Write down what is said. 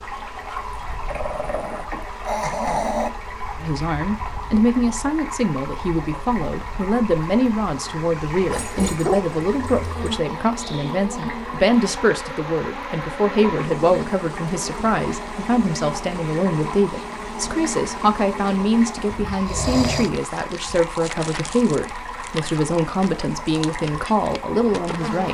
his arm, and making a silent signal that he would be followed, he led them many rods toward the rear, into the bed of a little brook which they had crossed in advancing. The band dispersed at the word, and before Hayward had well recovered from his surprise, he found himself standing alone with David. In this crisis, Hawkeye found means to get behind the same tree as that which served for a cover to Hayward, most of his own combatants being within call, a little on his right.